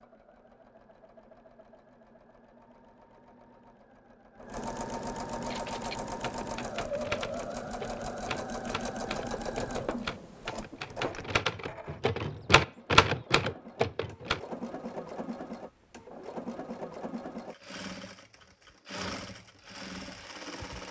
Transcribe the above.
(no speech)